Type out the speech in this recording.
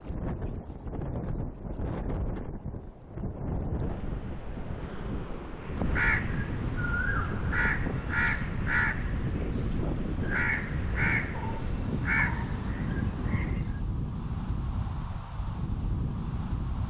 (no speech)